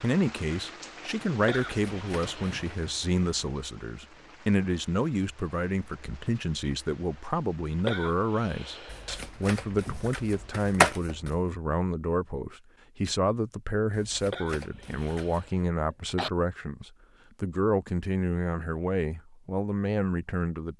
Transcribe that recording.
In any case, she can write her cable to us when she has seen the solicitors, and it is no use providing for contingencies that will probably never arise. When for the 20th time he put his nose around the doorpost, he saw that the pair had separated and were walking in opposite directions, the girl continuing on her way, while the man returned to the